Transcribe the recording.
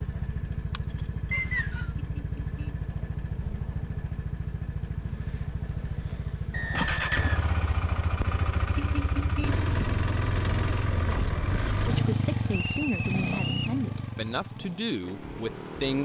Which was 6 days sooner than we had intended. Enough to do with things